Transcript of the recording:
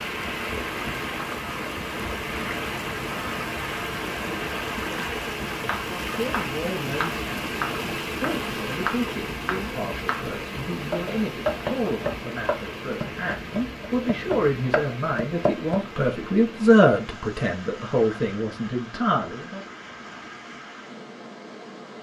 would be sure in his own mind that it was perfectly absurd to pretend that the whole thing wasn't entirely